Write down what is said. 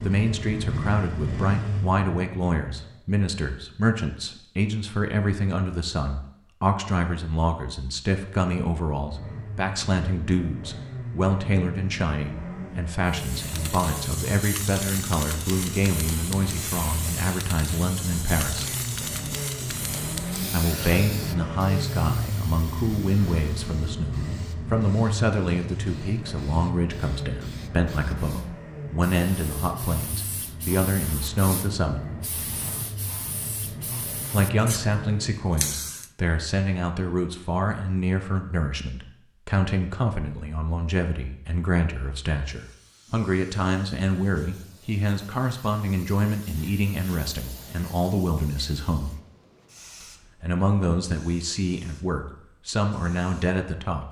The main streets are crowded with bright, wide-awake lawyers, ministers, merchants, agents for everything under the sun, ox drivers and loggers in stiff, gummy overalls, back-slanting dudes, well-tailored and shiny, and fashions and bonnets of every feather and color bloom gaily in the noisy throng and advertise London and Paris. I will bathe in the high sky among cool wind waves from the snow. From the more southerly of the two peaks, a long ridge comes down, bent like a bow, one end in the hot plains, the other in the snow of the summit. Like young sapling sequoias, they are sending out their roots far and near for nourishment, counting confidently on longevity and grandeur of stature. Hungry at times and weary, he has corresponding enjoyment in eating and resting, and all the wilderness is home. And among those that we see at work, some are now dead at the top,